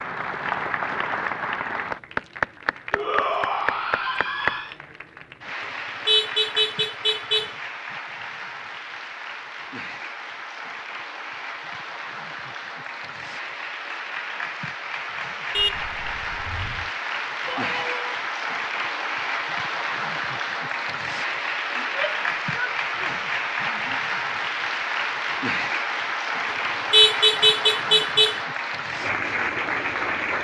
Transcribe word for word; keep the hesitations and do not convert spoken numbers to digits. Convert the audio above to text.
(no speech)